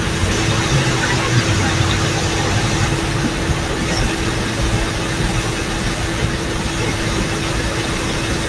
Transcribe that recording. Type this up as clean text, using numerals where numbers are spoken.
(no speech)